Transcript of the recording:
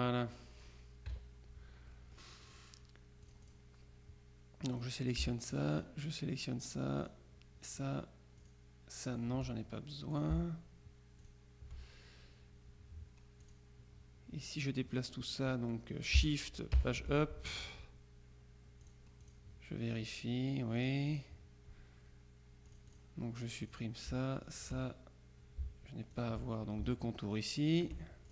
Donc je sélectionne ça, ça non, j'en ai pas besoin. Et si je déplace tout ça, donc Shift, page up, je vérifie, oui. Donc je supprime ça, ça, je n'ai pas à avoir donc deux contours ici.